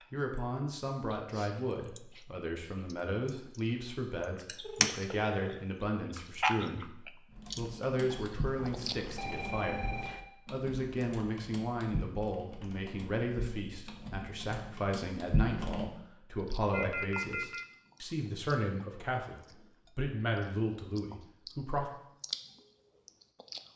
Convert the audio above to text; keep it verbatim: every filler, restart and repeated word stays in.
Hereupon some brought dried wood, others from the meadows leaves for beds, which they gathered in abundance for strewing, whilst others were twirling sticks to get fire. Others again were mixing wine in the bowl and making ready the feast, after sacrificing at nightfall to Apollo Ecbasius. Received the surname of Catholic, but it mattered little to Louis, who profited